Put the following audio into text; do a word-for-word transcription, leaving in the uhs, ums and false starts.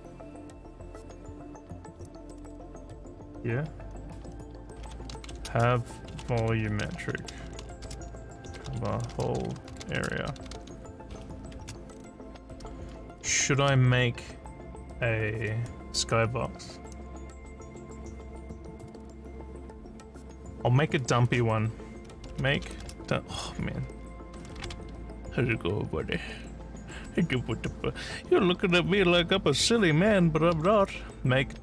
Yeah. Have volumetric cover whole area. Should I make a skybox? I'll make a dumpy one. Make dump. Oh man. How's it going, buddy? You're looking at me like I'm a silly man, but I'm not. Make